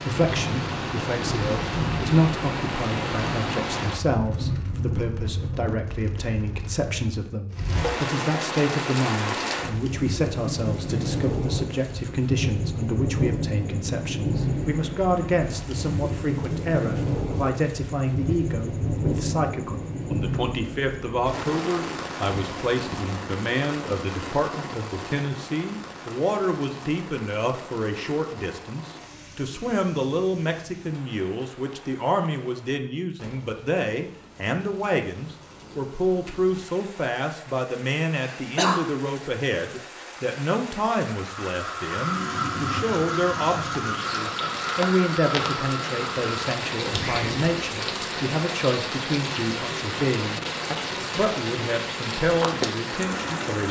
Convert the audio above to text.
Reflection reflects the earth is not occupied by objects themselves for the purpose of directly obtaining conceptions of them, but is that state of the mind in which we set ourselves to discover the subjective conditions under which we obtain conceptions. We must guard against the somewhat frequent error of identifying the ego with the psychical. On the 25th of October, I was placed in command of the Department of the Tennessee. The water was deep enough for a short distance to swim the little Mexican mules which the Army was then using, but they, and the wagons, were pulled through so fast by the man at the end of the rope ahead that no time was left them to show their obstinacy. When we endeavour to penetrate their essential or final nature, we have a choice between two pots of being. But would have compelled the retention of a